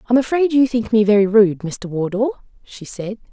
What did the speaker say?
"I'm afraid you think me very rude, Mr. Wardour," she said.